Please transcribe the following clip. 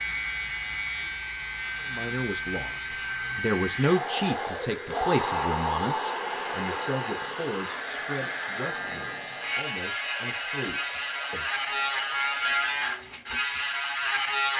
Minor was lost. There was no chief to take the place of Romanus, and the Seljuk hordes spread westward, almost unfazed.